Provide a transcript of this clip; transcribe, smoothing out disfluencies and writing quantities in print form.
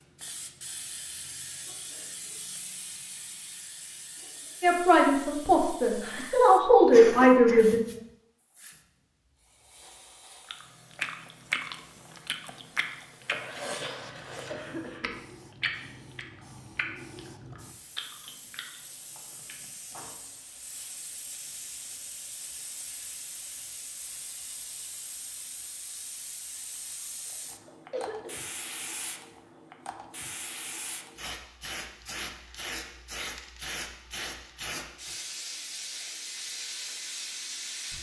Uprising from Boston, then I'll hold it either with it.